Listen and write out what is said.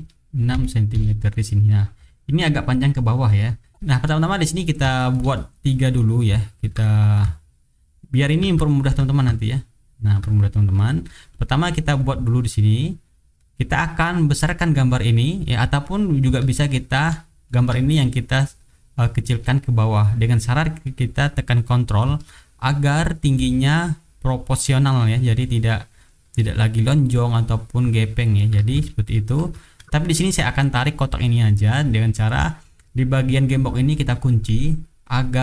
cm di sini. Nah, ini agak panjang ke bawah ya. Nah, pertama-tama di sini kita buat 3 dulu ya. Kita biar ini mempermudah teman-teman nanti ya. Nah, permudah teman-teman. Pertama kita buat dulu di sini. Kita akan besarkan gambar ini ya, ataupun juga bisa kita gambar ini yang kita kecilkan ke bawah dengan syarat kita tekan kontrol agar tingginya proporsional ya. Jadi tidak lagi lonjong ataupun gepeng ya. Jadi seperti itu. Tapi di sini saya akan tarik kotak ini aja dengan cara di bagian gembok ini kita kunci agar